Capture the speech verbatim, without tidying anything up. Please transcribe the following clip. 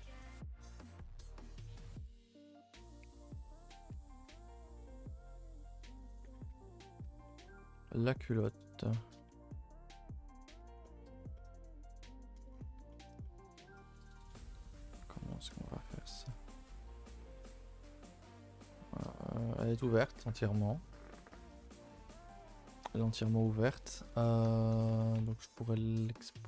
La culotte. Comment est-ce qu'on va faire ça? euh, Elle est ouverte entièrement. Elle est entièrement ouverte. Euh, donc je pourrais l'exposer.